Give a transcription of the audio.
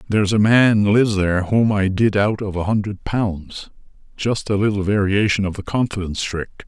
There's a man lives there whom I did out of £100. Just a little variation of the confidence trick.